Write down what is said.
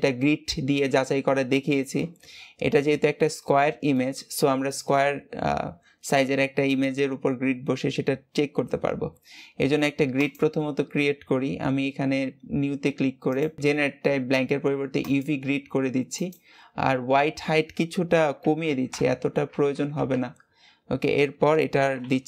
একটা গ্রিড দিয়ে যাচাই করে দেখিয়েছি। এটা যেহেতু একটা স্কোয়ার ইমেজ, সো আমরা স্কোয়ার সাইজের একটা ইমেজের উপর গ্রিড বসে সেটা চেক করতে পারবো। এই জন্য একটা গ্রিড প্রথমত ক্রিয়েট করি। আমি এখানে নিউতে ক্লিক করে জেনারেট টাইপ ব্ল্যাঙ্কের পরিবর্তে ইউভি গ্রিড করে দিচ্ছি, আর হোয়াইট হাইট কিছুটা কমিয়ে দিচ্ছি, এতটা প্রয়োজন হবে না। ওকে, এরপর এটার দিচ্ছি